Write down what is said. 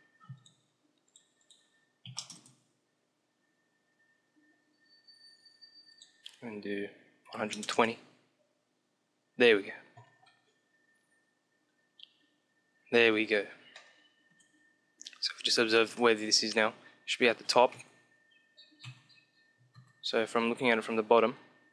And do 120. There we go. There we go. So just observe where this is now. It should be at the top. So from looking at it from the bottom,